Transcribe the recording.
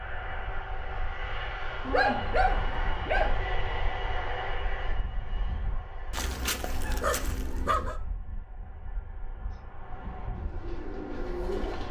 (no speech)